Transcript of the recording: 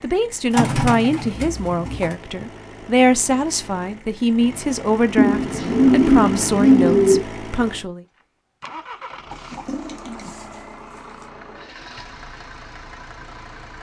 The banks do not pry into his moral character. They are satisfied that he meets his overdrafts and promissory notes punctually.